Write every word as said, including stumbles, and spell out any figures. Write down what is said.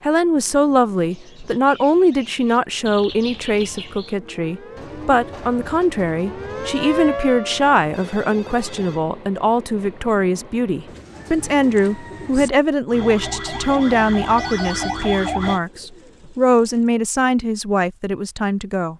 Hélène was so lovely that not only did she not show any trace of coquetry, but, on the contrary, she even appeared shy of her unquestionable and all too victorious beauty. Prince Andrew, who had evidently wished to tone down the awkwardness of Pierre's remarks, rose and made a sign to his wife that it was time to go.